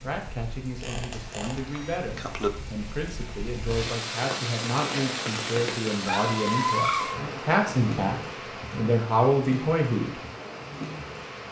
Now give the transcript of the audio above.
Rat catching is only just 1 degree better, and principally enjoyed by cats who have not reached maturity in body and intellect. Cats, in fact, in their howl decoy hoot.